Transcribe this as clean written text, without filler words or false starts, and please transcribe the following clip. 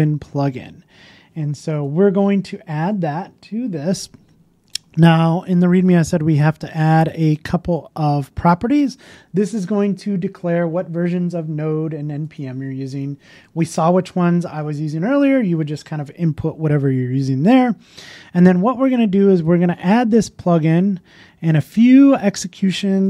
plugin. And so we're going to add that to this. Now, in the README, I said we have to add a couple of properties. This is going to declare what versions of Node and NPM you're using. We saw which ones I was using earlier. You would just kind of input whatever you're using there. And then what we're going to do is we're going to add this plugin and a few executions